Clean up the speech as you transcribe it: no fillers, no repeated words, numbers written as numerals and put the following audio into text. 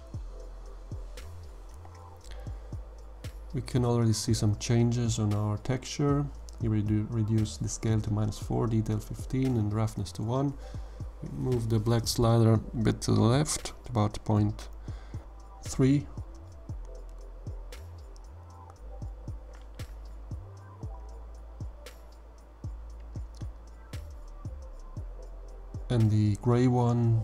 We can already see some changes on our texture. Here we reduce the scale to -4, detail 15 and roughness to 1. We move the black slider a bit to the left, about 0.3. And the gray one